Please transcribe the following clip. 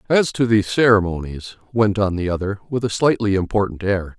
"As to the ceremonies," went on the other, with a slightly important air,